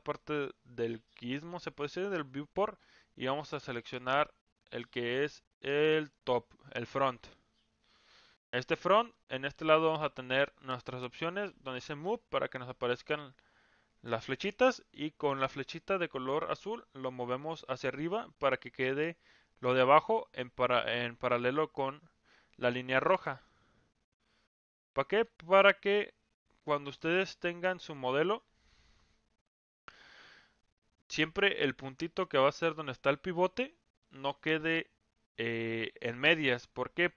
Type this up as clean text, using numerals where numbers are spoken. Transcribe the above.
parte del Gizmo, se puede decir, del viewport, y vamos a seleccionar el que es el top, el front. Este front, en este lado vamos a tener nuestras opciones donde dice move para que nos aparezcan las flechitas, y con la flechita de color azul lo movemos hacia arriba para que quede lo de abajo en paralelo con la línea roja. ¿Para qué? Para que cuando ustedes tengan su modelo, siempre el puntito que va a ser donde está el pivote no quede en medias. ¿Por qué?